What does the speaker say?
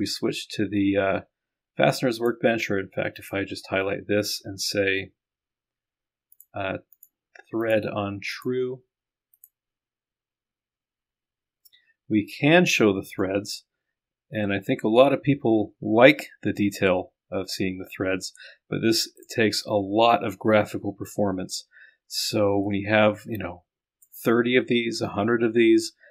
we switch to the fasteners workbench, or in fact, if I just highlight this and say thread on true, we can show the threads, and I think a lot of people like the detail of seeing the threads, but this takes a lot of graphical performance. So when you have, 30 of these, 100 of these,